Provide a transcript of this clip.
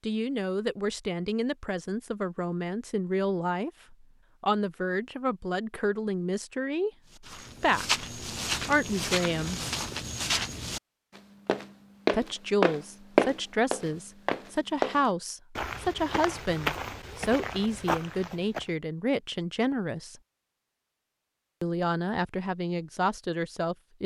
Do you know that we're standing in the presence of a romance in real life? On the verge of a blood-curdling mystery? Fact. Aren't we, Graham? Such jewels, such dresses, such a house, such a husband. So easy and good-natured and rich and generous. Juliana, after having exhausted herself